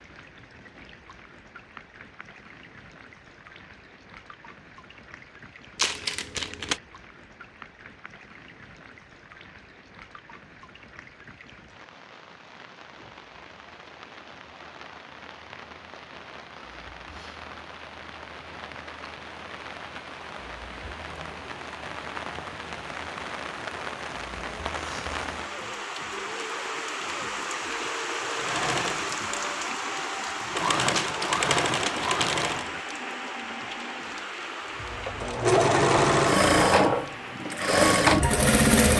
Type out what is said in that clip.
(no speech)